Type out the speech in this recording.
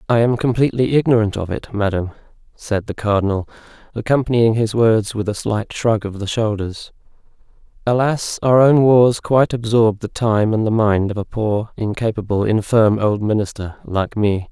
"I am completely ignorant of it, madam," said the cardinal, accompanying his words with a slight shrug of the shoulders. "Alas, our own wars quite absorb the time and the mind of a poor, incapable, infirm old minister like me.